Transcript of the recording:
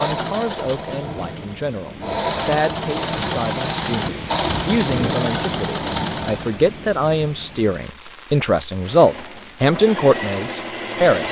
on carved oak and life in general. Sad case of Skyback Jr. Musings on Antiquity. I forget that I am steering. Interesting result. Hampton Court Mills, Paris,